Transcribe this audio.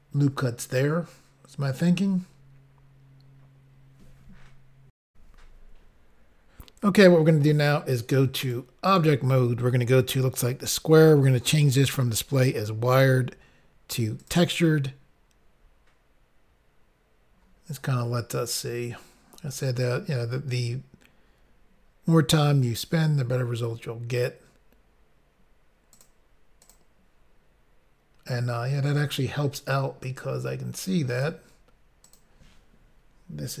loop cuts there, is my thinking. Okay, what we're going to do now is go to object mode. We're going to go to, looks like the square. We're going to change this from display as wired to textured. This kind of lets us see. I said that, you know, the more time you spend, the better results you'll get. And yeah, that actually helps out because I can see that this